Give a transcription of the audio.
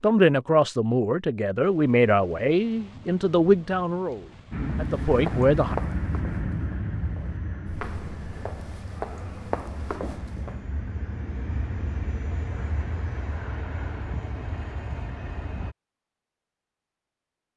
Stumbling across the moor together, we made our way into the Wigtown Road, at the point where the